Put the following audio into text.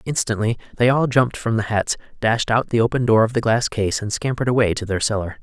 Instantly, they all jumped from the hats, dashed out the open door of the glass case, and scampered away to their cellar.